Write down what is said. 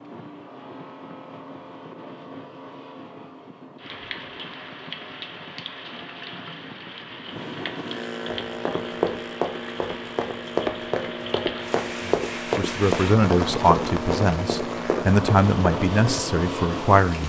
which the representatives ought to possess, and the time that might be necessary for acquiring it.